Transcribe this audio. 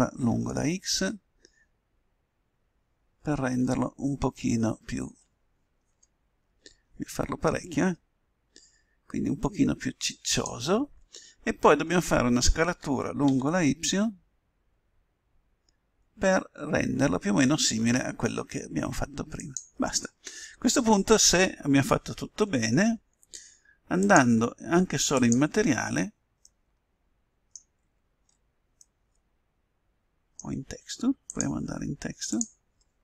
lungo la x per renderlo un pochino più, devi farlo parecchio, quindi un pochino più ciccioso, e poi dobbiamo fare una scalatura lungo la y per renderlo più o meno simile a quello che abbiamo fatto prima. Basta. A questo punto, se abbiamo fatto tutto bene, andando anche solo in materiale o in texture, proviamo ad andare in texture,